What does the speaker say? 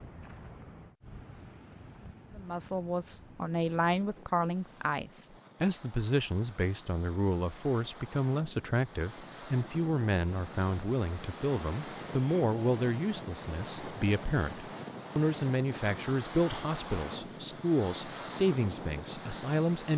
The muzzle was on a line with Carling's eyes. As the positions based on the rule of force become less attractive and fewer men are found willing to fill them, the more will their uselessness be apparent. Owners and manufacturers build hospitals, schools, savings banks, asylums, and